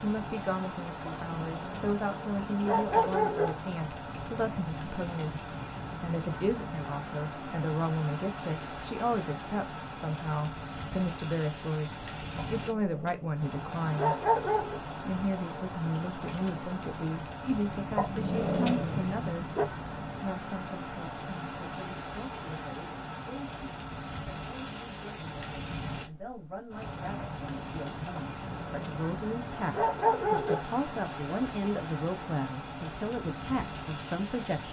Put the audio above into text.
You must be gone within a few hours, for without fail I can give you a warrant for his hand, to lessen his repugnance. And if it isn't an offer, and the wrong woman gets it, she always accepts, somehow," said Mr. Beresford. "It's only the right one who declines." And here he certainly looked at me pointedly. "It is the fact that she is promised to another." "Not something so practical for the closely of it, ain't she? And won't you get married? And they'll run like rabbits when they feel coming." But Rosalie's task was to toss up one end of the rope ladder until it would catch on some projection